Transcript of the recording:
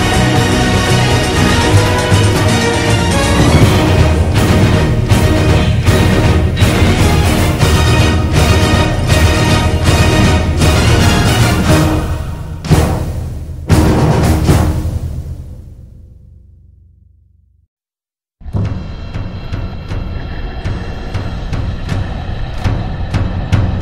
(no speech)